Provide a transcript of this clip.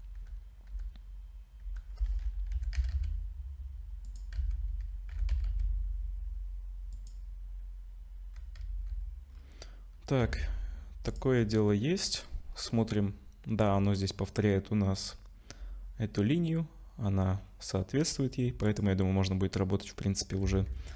Так, такое дело есть. Смотрим. Да, оно здесь повторяет у нас эту линию. Она соответствует ей, поэтому, я думаю, можно будет работать, в принципе, уже